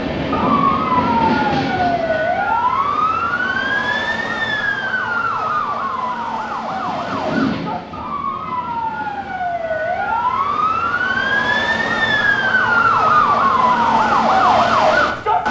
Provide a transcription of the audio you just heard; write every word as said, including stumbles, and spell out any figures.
(no speech)